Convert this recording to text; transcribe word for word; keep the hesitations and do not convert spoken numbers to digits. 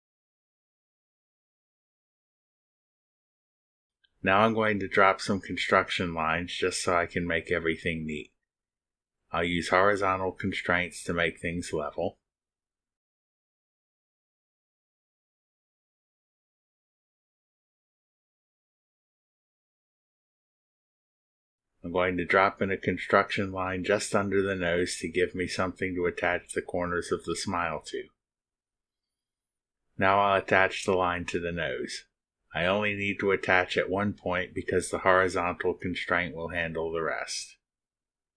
Now I'm going to drop some construction lines just so I can make everything neat. I'll use horizontal constraints to make things level. I'm going to drop in a construction line just under the nose to give me something to attach the corners of the smile to. Now I'll attach the line to the nose. I only need to attach at one point because the horizontal constraint will handle the rest.